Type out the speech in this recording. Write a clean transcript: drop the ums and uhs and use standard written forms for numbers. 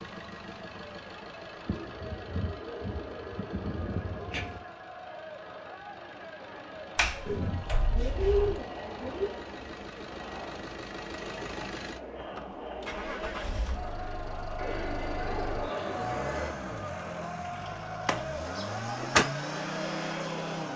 (no speech)